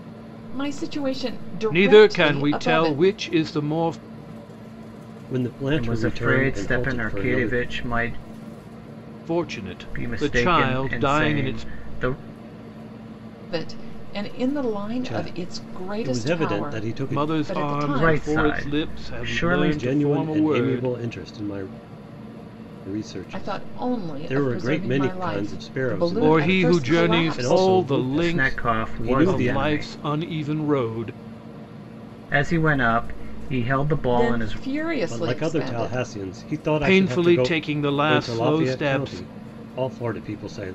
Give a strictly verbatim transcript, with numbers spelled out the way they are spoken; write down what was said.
My situation Neither can we tell it. Which is the more... When the Blanche was afraid Stepan Arkadyevich might fortunate, be mistaken the child dying in its... The... But, and in the line Child. of its greatest power... It was evident power, that he took mother's arms right before side. its lips, having surely genuine and word. amiable interest in my research. I thought only there were a great many kinds of sparrows. Or he who journeys all the length of life's uneven road. As he went up, he held the ball then in his furiously but like other Talhassians, he thought painfully I should have to go taking the last slow steps. County. All Florida people say